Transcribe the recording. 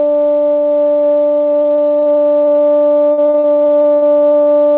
(no speech)